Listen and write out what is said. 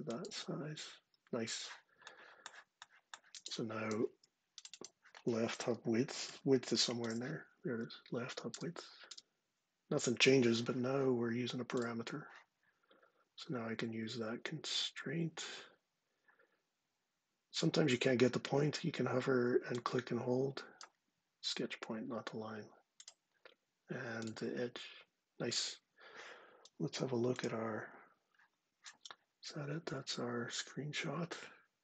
that size. Nice. So now left hub width. Width is somewhere in there. There it is, left hub width. Nothing changes, but now we're using a parameter. So now I can use that constraint. Sometimes you can't get the point. You can hover and click and hold. Sketch point, not the line. And the edge. Nice. Let's have a look at our, is that it? That's our screenshot.